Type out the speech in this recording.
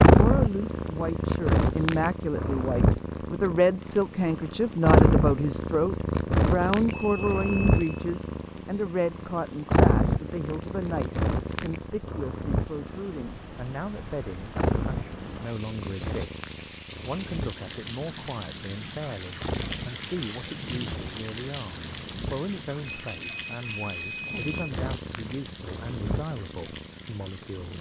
wore a loose white shirt, immaculately white, with a red silk handkerchief knotted about his throat, brown corduroy knee breeches, and a red cotton sash with the hilt of a knife conspicuously protruding. And now that bedding as a fashion no longer exists, one can look at it more quietly and fairly, and see what its uses really are, for in its own place and way it is undoubtedly useful and desirable, molecules